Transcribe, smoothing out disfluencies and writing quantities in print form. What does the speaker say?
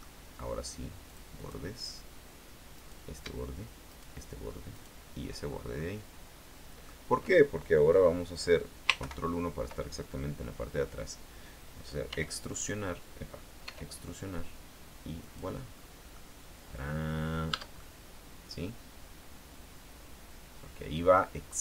Ahora sí, bordes, este borde y ese borde de ahí. ¿Por qué? Porque ahora vamos a hacer control 1 para estar exactamente en la parte de atrás. Vamos a hacer extrusionar y voilà. ¿Sí? Porque ahí va